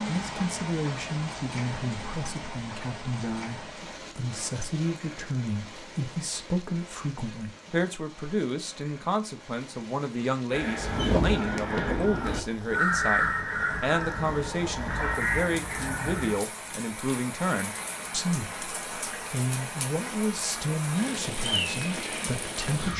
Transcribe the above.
These considerations began to impress upon Captain Guy the necessity of returning, and he spoke of it frequently. Spirits were produced in consequence of one of the young ladies complaining of a coldness in her inside, and the conversation took a very convivial and improving turn. And what was still more surprising, that the temperature